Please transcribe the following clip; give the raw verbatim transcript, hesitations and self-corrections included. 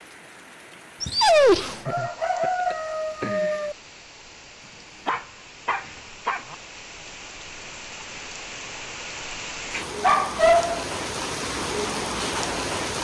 (no speech)